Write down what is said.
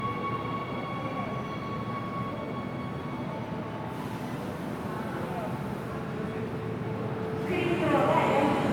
(no speech)